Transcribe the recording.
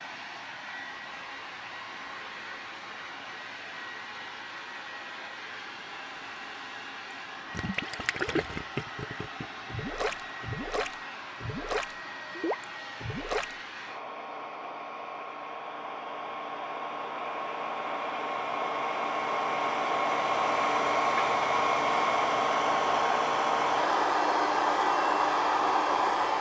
(no speech)